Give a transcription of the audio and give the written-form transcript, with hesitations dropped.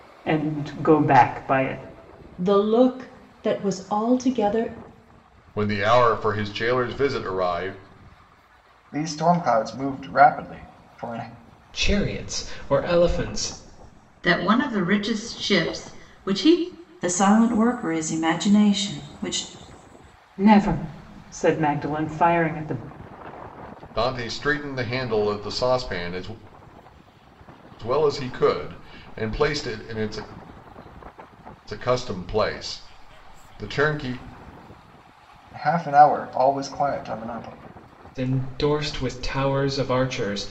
and go back by it. The look that was altogether... When the hour for his jailer's visit arrived, these storm clouds moved rapidly, for chariots or elephants. That one of the richest ships, which he... The silent worker is imagination, which... Never, said Magdalene, firing at them. Dante straightened the handle of the saucepan as well as he could, and placed it in its accustomed place. The turnkey... Half an hour, all was quiet on the mountain. Endorsed with towers of archers,